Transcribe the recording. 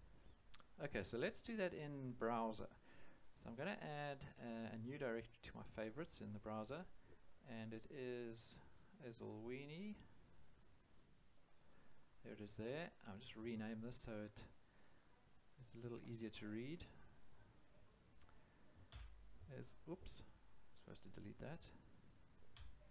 Okay, so let's do that in browser. So I'm going to add a new directory to my favorites in the browser, and it is Ezulwini. There it is there. I'll just rename this so it's a little easier to read. Oops, supposed to delete that.